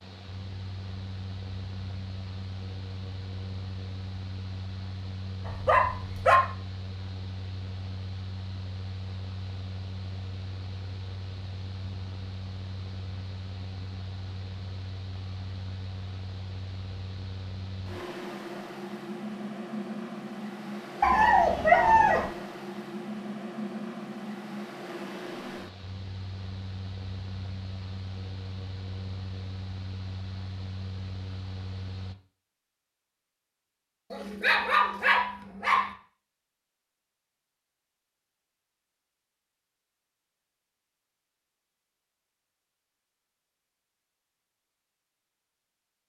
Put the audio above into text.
(no speech)